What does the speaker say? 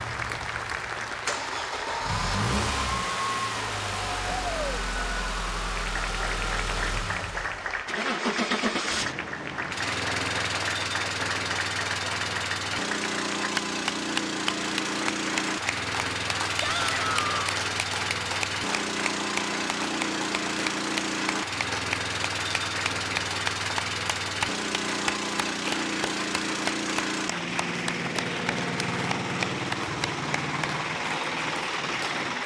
(no speech)